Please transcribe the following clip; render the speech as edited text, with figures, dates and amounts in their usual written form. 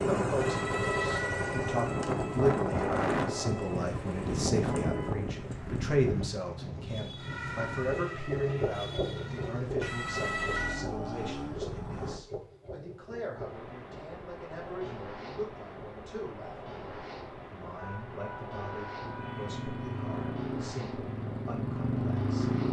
folks, who talk glibly about a simple life when it is safely out of reach, betray themselves in camp by forever peering about the artificial acceptance of civilization which they miss. I declare, however, you tan like an aboriginal, and you look like one too, laughing. Mine, like the body, was really hard, simple, uncomplex.